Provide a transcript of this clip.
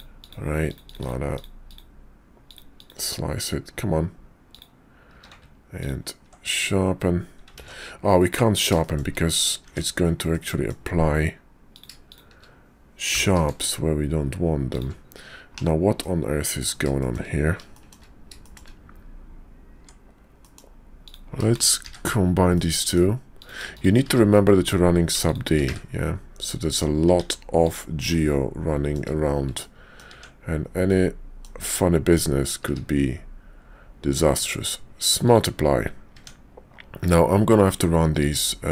Right, like that. Slice it, come on. And sharpen. Oh, we can't sharpen because it's going to actually apply sharps where we don't want them. Now, what on earth is going on here? Let's combine these two. You need to remember that you're running sub D, yeah? So there's a lot of geo running around, and any funny business could be disastrous. Smartiply. Now I'm gonna have to run these